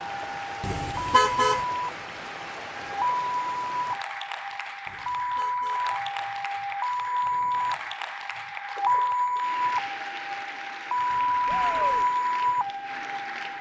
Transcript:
(no speech)